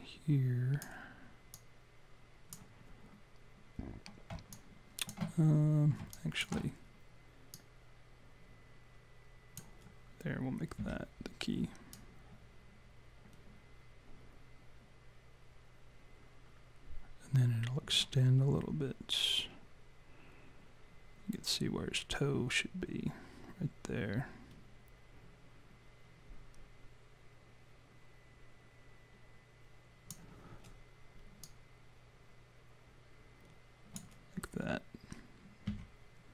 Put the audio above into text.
here. Actually, there, we'll make that the key. And then it'll extend a little bit. You can see where his toe should be, right there. Like that.